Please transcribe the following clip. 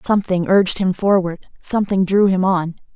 Something urged him forward, something drew him on.